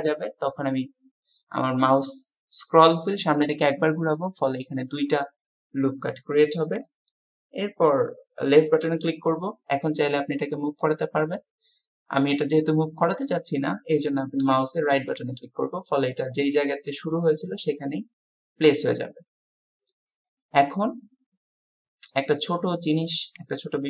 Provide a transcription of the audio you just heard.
যাবে তখন আমি আমার মাউস স্ক্রল হুইল সামনে থেকে একবার ঘোরাবো, ফলে এখানে দুইটা লুপ কাট ক্রিয়েট হবে। এরপর লেফট বাটনে ক্লিক করব। এখন চাইলে আপনি এটাকে মুভ করাতে পারবেন। আমি এটা যেহেতু মুভ করাতে চাচ্ছি না, এই জন্য আপনি মাউসের রাইট বাটনে ক্লিক করব, ফলে এটা যেই জায়গাতে শুরু হয়েছিল সেখানেই প্লেস হয়ে যাবে। এখন একটা ছোট জিনিস, একটা ছোট